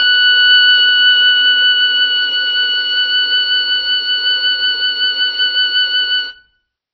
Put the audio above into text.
(no speech)